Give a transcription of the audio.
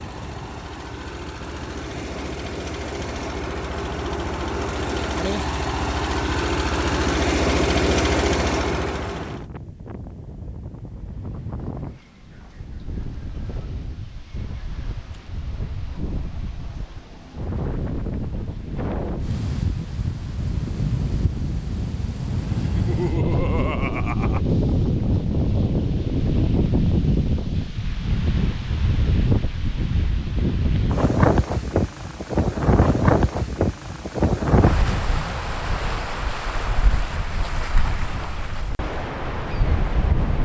(no speech)